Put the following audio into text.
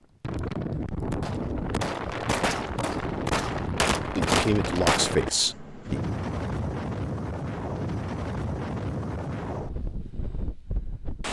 It came into Locke's face.